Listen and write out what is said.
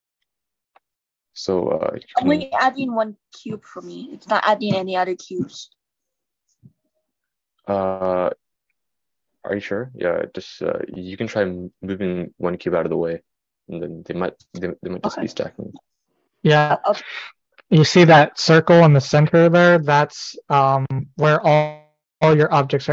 So only adding one cube for me. It's not adding any other cubes. Are you sure? Yeah, just you can try moving one cube out of the way, and then they might just be stacking. Yeah. You see that circle in the center there? That's where all your objects are